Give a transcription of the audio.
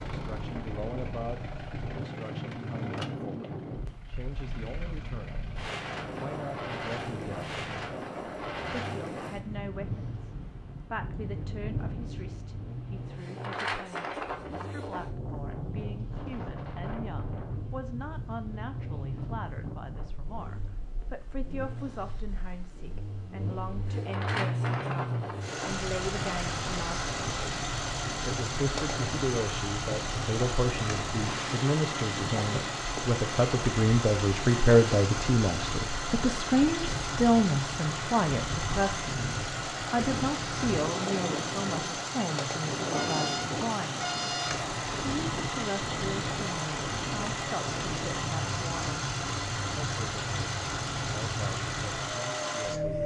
Instruction below and above, instruction behind the folder. Change is the only return. Why not address the The field had no weapons, but with a turn of his wrist he threw his opponent. Mr. Blackthorne, being human and young, was not unnaturally flattered by this remark. But Frithiof was often homesick, and longed to enter a club and lay the game to master. It was whispered to Hideyoshi that the fatal potion would be administered to him with a cup of the green beverage prepared by the tea master. But the strange stillness and quiet depressed me. I did not feel nearly so much at home as in the little valley of wine. These terrestrial scenery I felt a bit much water.